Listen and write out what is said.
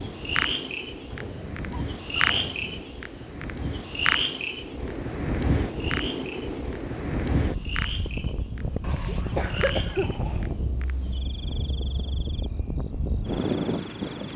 (no speech)